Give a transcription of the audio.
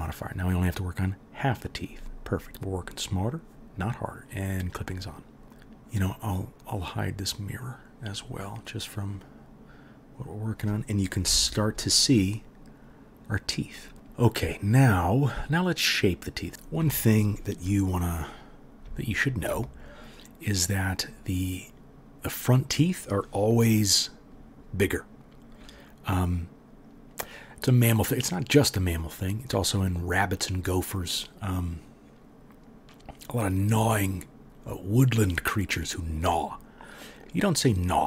modifier. Now we only have to work on half the teeth. Perfect. We're working smarter, not harder. And clipping's on. You know, I'll hide this mirror as well, just from what we're working on, and you can start to see our teeth. Okay, now let's shape the teeth. One thing that you should know is that the front teeth are always bigger. It's a mammal thing. It's not just a mammal thing. It's also in rabbits and gophers. A lot of gnawing woodland creatures who gnaw. You don't say gnaw.